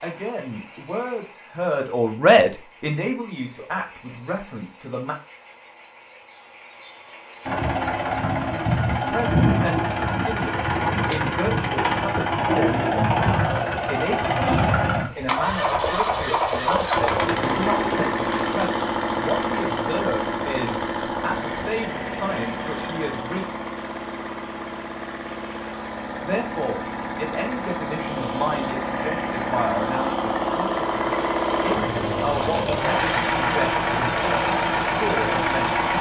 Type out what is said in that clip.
Again, words heard or read enable you to act with reference to the present sense continuum in virtual time systems and tasks, enabling you to act in a manner appropriate to an object in the context of the present. What we observe is, at the same time proceeds Therefore, if any definition of mind is suggested by our analysis of consciousness, it are what the method suggests as present, core, and